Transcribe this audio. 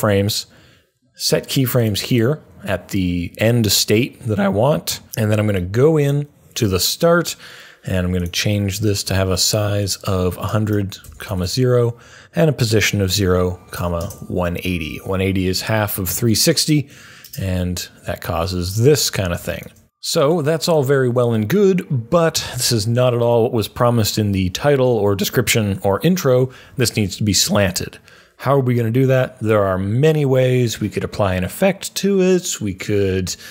frames, set keyframes here at the end state that I want. And then I'm going to go in to the start and I'm going to change this to have a size of 100,0 and a position of 0,180. 180 is half of 360 and that causes this kind of thing. So that's all very well and good, but this is not at all what was promised in the title or description or intro. This needs to be slanted. How are we going to do that? There are many ways. We could apply an effect to it. We could